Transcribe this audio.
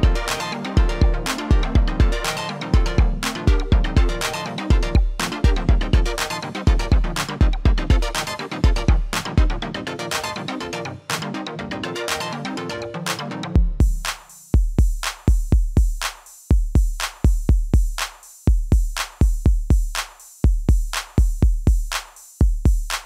(no speech)